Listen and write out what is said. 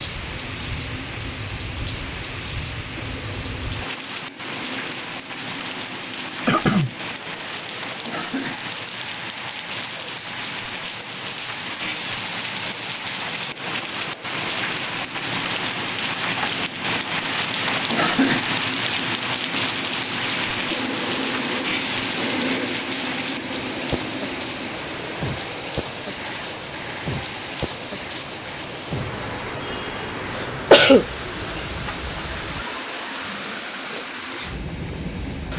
(no speech)